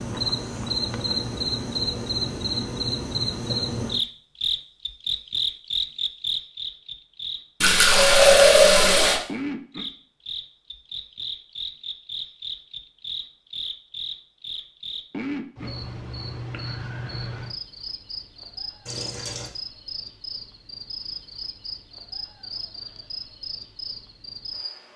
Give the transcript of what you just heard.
(no speech)